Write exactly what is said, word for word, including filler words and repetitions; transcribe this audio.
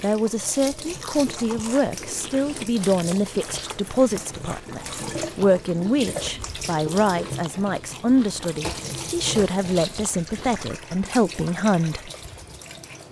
There was a certain quantity of work still to be done in the fixed deposits department, work in which, by rights as Mike's understudy, he should have lent a sympathetic and helping hand.